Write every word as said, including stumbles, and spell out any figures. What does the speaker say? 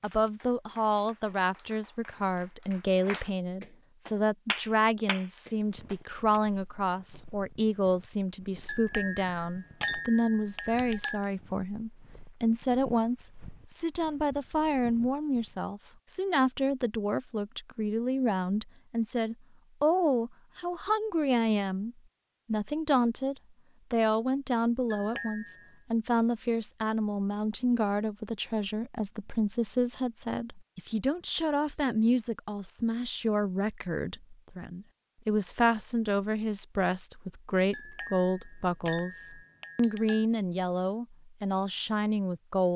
Above the hall the rafters were carved and gaily painted, so that dragons seemed to be crawling across, or eagles seemed to be swooping down. The nun was very sorry for him, and said at once, "Sit down by the fire and warm yourself." Soon after the dwarf looked greedily round, and said, "Oh, how hungry I am!" Nothing daunted, they all went down below at once, and found the fierce animal mounting guard over the treasure as the princesses had said. "If you don't shut off that music I'll smash your record," threatened. It was fastened over his breast with great gold buckles, green and yellow, and all shining with gold.